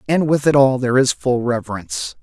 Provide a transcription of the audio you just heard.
and with it all there is full reverence.